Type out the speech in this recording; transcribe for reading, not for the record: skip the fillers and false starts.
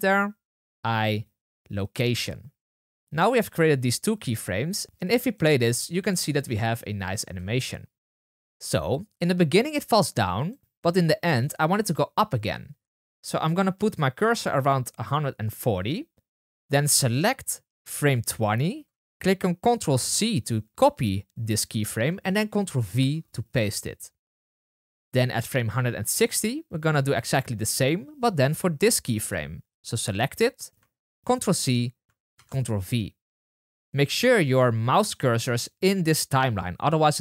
return I location. Now we have created these two keyframes, and if we play this, you can see that we have a nice animation. So in the beginning it falls down, but in the end I want it to go up again. So I'm gonna put my cursor around 140, then select frame 20, click on Ctrl+C to copy this keyframe, and then Ctrl+V to paste it. Then at frame 160, we're gonna do exactly the same, but then for this keyframe. So select it, Ctrl+C, Ctrl+V. Make sure your mouse cursor is in this timeline, otherwise